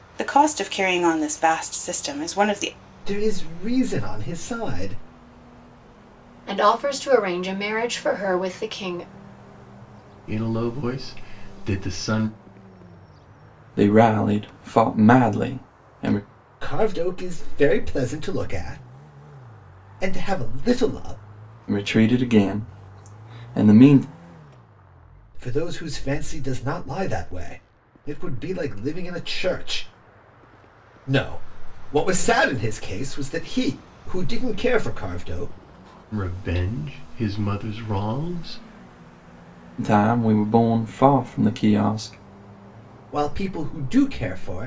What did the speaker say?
The cost of carrying on this vast system is one of the... There is reason on his side. And offers to arrange a marriage for her with the king. In a low voice, did the sun... They rallied, fought madly, and... Carved oak is very pleasant to look at, and to have a little of. Retreated again, and the mean... For those whose fancy does not lie that way, it would be like living in a church. No, what was sad in his case was that he, who didn't care for carved oak... Revenge his mother's wrongs? The time we were born far from the kiosk. While people who do care for it